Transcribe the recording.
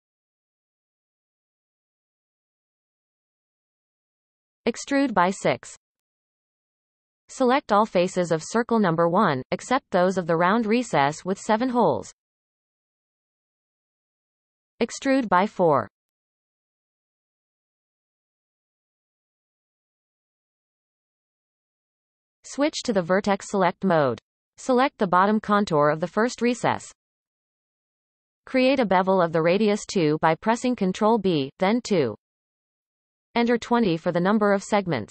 Extrude by 6. Select all faces of circle number 1, except those of the round recess with 7 holes. Extrude by 4. Switch to the vertex select mode. Select the bottom contour of the first recess. Create a bevel of the radius 2 by pressing Ctrl B, then 2. Enter 20 for the number of segments.